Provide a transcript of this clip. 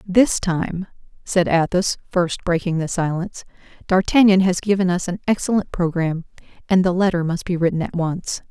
"This time," said Athos, first breaking the silence, "D'Artagnan has given us an excellent program, and the letter must be written at once."